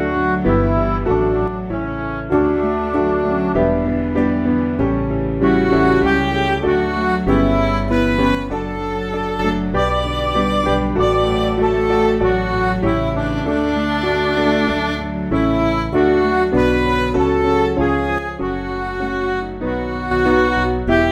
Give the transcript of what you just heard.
(no speech)